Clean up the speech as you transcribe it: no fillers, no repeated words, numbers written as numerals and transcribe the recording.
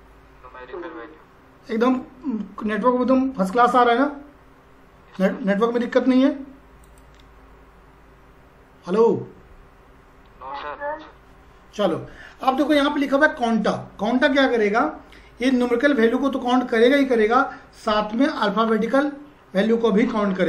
एकदम नेटवर्क एकदम first class आ रहा है ना, नेटवर्क में दिक्कत नहीं है। हेलो चलो अब देखो यहाँ पे लिखा हुआ है काउंटर। काउंटर क्या करेगा, ये न्यूमेरिकल वैल्यू को तो काउंट करेगा ही करेगा, साथ में अल्फाबेटिकल वैल्यू को भी काउंट करेगा।